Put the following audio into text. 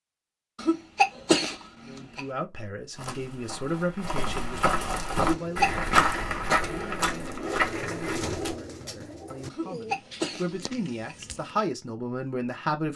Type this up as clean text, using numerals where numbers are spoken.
Blew out Paris and gave me a sort of reputation which little by little where between the acts the highest noblemen were in the habit of